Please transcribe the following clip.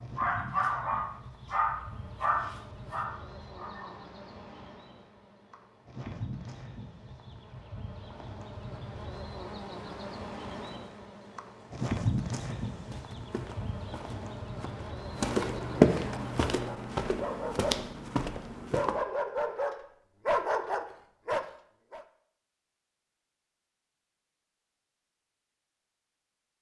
(no speech)